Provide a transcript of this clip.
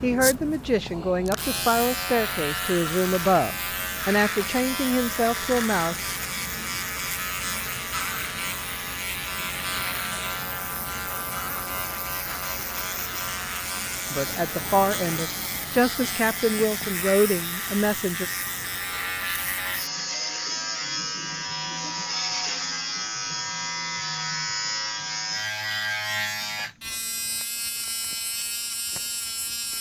He heard the magician going up the spiral staircase to his room above, and after changing himself to a mouse, but at the far end of, just as Captain Wilson rode in, a messenger